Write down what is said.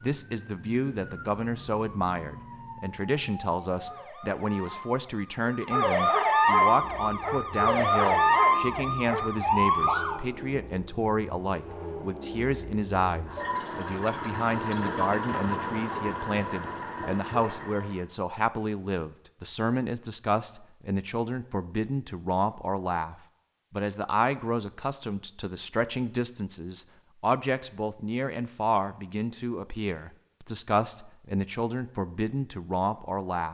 This is the view that the governor so admired, and tradition tells us that when he was forced to return to England, he walked on foot down the hill, shaking hands with his neighbors, patriot and Tory alike, with tears in his eyes, as he left behind him the garden and the trees he had planted, and the house where he had so happily lived. The sermon is discussed, and the children forbidden to romp or laugh. But as the eye grows accustomed to the stretching distances, objects both near and far begin to appear. Discussed, and the children forbidden to romp or laugh.